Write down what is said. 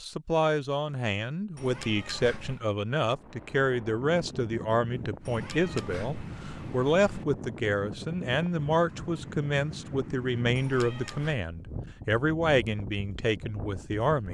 supplies on hand, with the exception of enough to carry the rest of the army to Point Isabel, were left with the garrison, and the march was commenced with the remainder of the command, every wagon being taken with the army.